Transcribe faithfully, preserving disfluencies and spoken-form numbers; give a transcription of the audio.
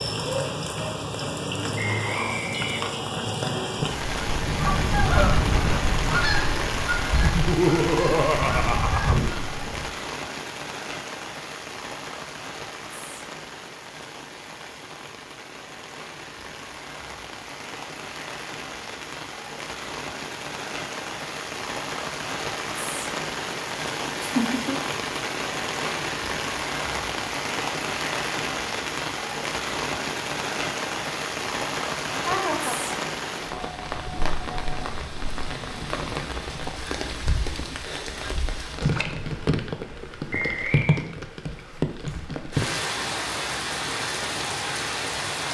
(no speech)